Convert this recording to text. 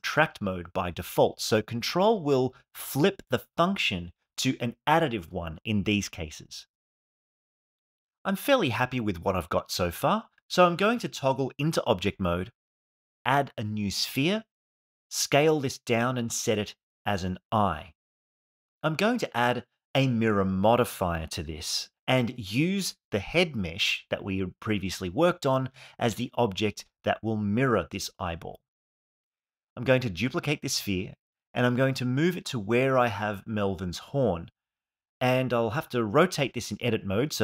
tracked mode by default. So control will flip the function to an additive one in these cases. I'm fairly happy with what I've got so far, so I'm going to toggle into object mode, add a new sphere, scale this down and set it as an eye. I'm going to add a mirror modifier to this and use the head mesh that we had previously worked on as the object that will mirror this eyeball. I'm going to duplicate this sphere and I'm going to move it to where I have Melvin's horn. And I'll have to rotate this in edit mode, so